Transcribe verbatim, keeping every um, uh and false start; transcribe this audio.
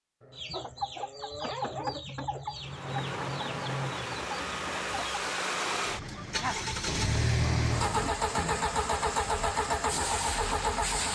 (no speech)